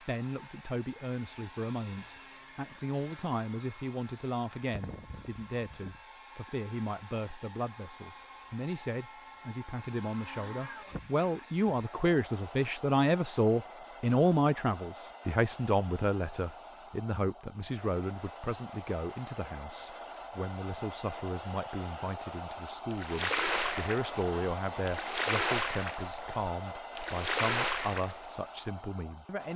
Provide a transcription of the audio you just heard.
Ben looked at Toby earnestly for a moment, acting all the time as if he wanted to laugh again, but didn't dare to, for fear he might burst the blood vessels. And then he said, as he patted him on the shoulder, "Well, you are the queerest little fish that I ever saw in all my travels." She hastened on with her letter, in the hope that Mrs Rowland would presently go into the house, when the little sufferers might be invited into the schoolroom to hear a story or have their ruffled tempers calmed by some other such simple means.